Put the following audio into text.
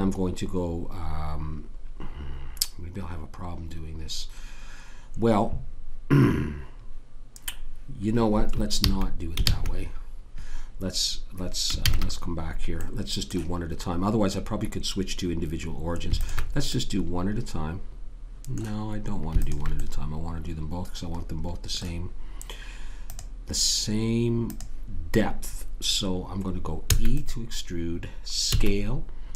I'm going to go, maybe I'll have a problem doing this. Well, you know what? Let's not do it that way. Let's come back here. Let's just do one at a time. Otherwise, I probably could switch to individual origins. Let's just do one at a time. No, I don't want to do one at a time. I want to do them both because I want them both the same depth. So I'm going to go E to extrude, scale.